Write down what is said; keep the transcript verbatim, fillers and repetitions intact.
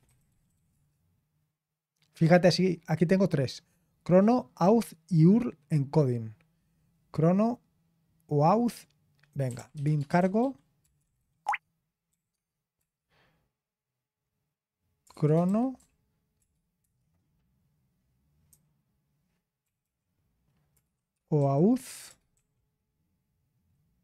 Fíjate, así, aquí tengo tres. Crono, Auth y U R L encoding. Crono o Auth. Venga, bin cargo. Crono. O Auth.